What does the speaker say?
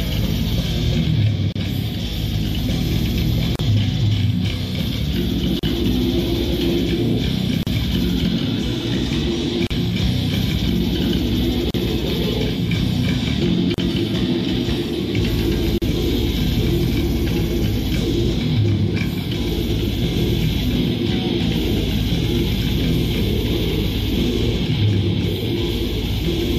(no speech)